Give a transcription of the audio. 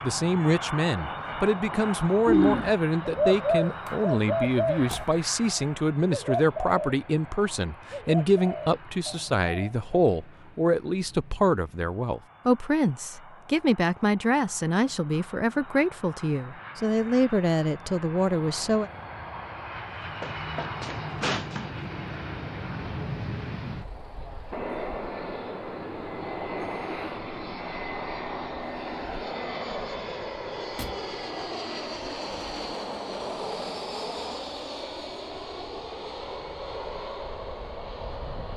the same rich men, but it becomes more and more evident that they can only be of use by ceasing to administer their property in person and giving up to society the whole, or at least a part of their wealth. "O Prince, give me back my dress, and I shall be forever grateful to you." So they labored at it till the water was so...